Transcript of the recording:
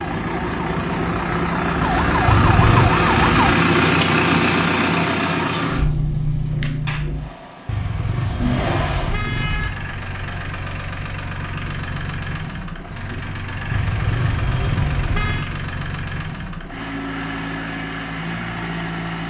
(no speech)